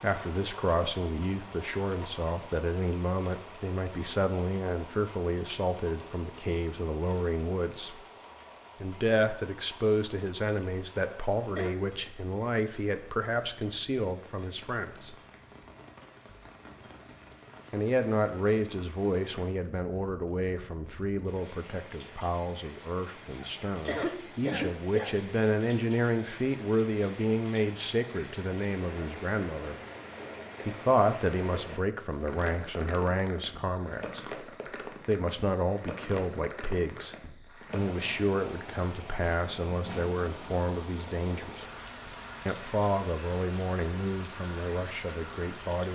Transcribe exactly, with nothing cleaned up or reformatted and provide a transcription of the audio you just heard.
After this crossing, the youth assured himself that at any moment they might be suddenly and fearfully assaulted from the caves of the lowering woods, and death had exposed to his enemies that poverty which in life he had perhaps concealed from his friends. And he had not raised his voice when he had been ordered away from three little protective piles of earth and stone, each of which had been an engineering feat worthy of being made sacred to the name of his grandmother. He thought that he must break from the ranks and harangue his comrades. They must not all be killed like pigs, and he was sure it would come to pass unless they were informed of these dangers. A fog of early morning moved from the rush of a great body